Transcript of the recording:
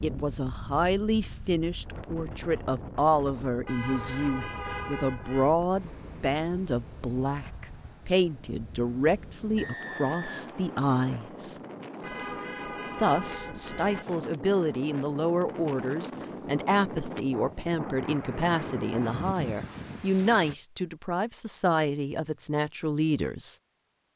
It was a highly finished portrait of Oliver in his youth, with a broad band of black painted directly across the eyes. Thus stifled ability in the lower orders, and apathy or pampered incapacity in the higher, unite to deprive society of its natural leaders.